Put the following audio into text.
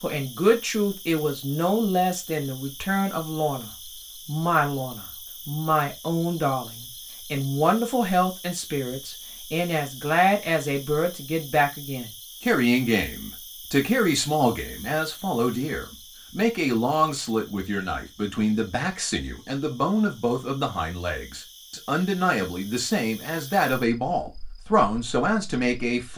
For in good truth it was no less than the return of Lorna, my own darling, in wonderful health and spirits, and as glad as a bird to get back again. Carrying game. To carry small game, as followed here. Make a long slit with your knife between the back sinew and the bone of both of the hind legs. It's undeniably the same as that of a ball, thrown so as to make a